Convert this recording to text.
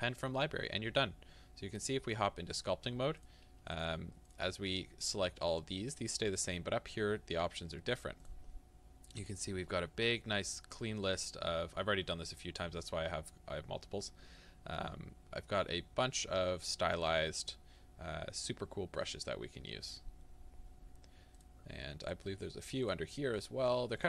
pen from library, and you're done. So you can see if we hop into sculpting mode, as we select all of these stay the same, but up here the options are different. You can see we've got a big, nice, clean list of, I've already done this a few times, that's why I have multiples. I've got a bunch of stylized, super cool brushes that we can use. And I believe there's a few under here as well. They're kind